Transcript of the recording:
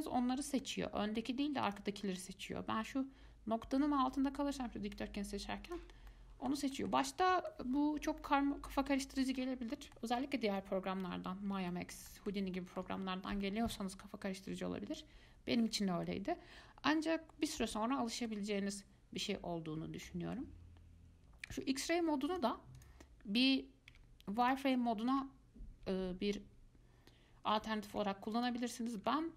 onları seçiyor. Öndeki değil de arkadakileri seçiyor. Ben şu noktanın altında kalırsam şu dikdörtgeni seçerken onu seçiyor. Başta bu çok kafa karıştırıcı gelebilir. Özellikle diğer programlardan, Maya Max, Houdini gibi programlardan geliyorsanız kafa karıştırıcı olabilir. Benim için de öyleydi. Ancak bir süre sonra alışabileceğiniz bir şey olduğunu düşünüyorum. Şu X-ray modunu da bir wireframe moduna bir alternatif olarak kullanabilirsiniz. Ben